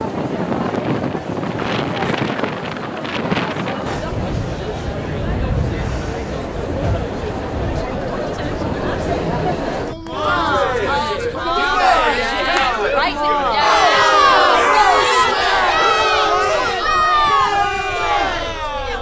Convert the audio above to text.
(no speech)